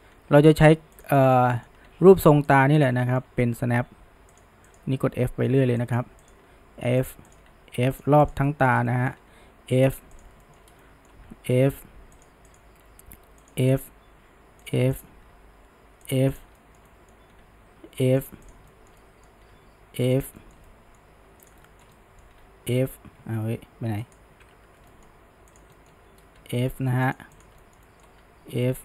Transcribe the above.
เราจะใช้รูปทรงตานี่แหละนะครับเป็น snap นี่กด F ไปเรื่อยเลยนะครับ F รอบทั้งตานะฮะ F เฮ้ยไปไหน F นะฮะ F